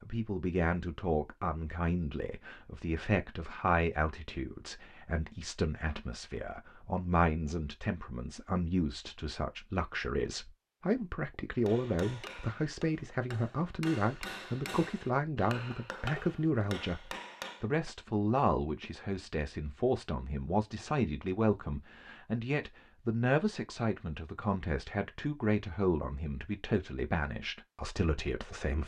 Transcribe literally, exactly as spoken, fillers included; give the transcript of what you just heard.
People began to talk unkindly of the effect of high altitudes and eastern atmosphere on minds and temperaments unused to such luxuries. "I am practically all alone. The housemaid is having her afternoon out, and the cook is lying down with a back of neuralgia." The restful lull which his hostess enforced on him was decidedly welcome, and yet the nervous excitement of the contest had too great a hold on him to be totally banished. Hostility at the same